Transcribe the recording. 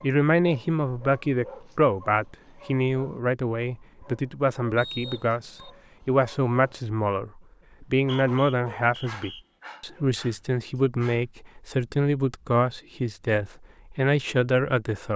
It reminded him of Blackie the Crow, but he knew right away that it wasn't Blackie because it was so much smaller, being not more than half as big. The resistance he would make certainly would cause his death, and I shuddered at the thought.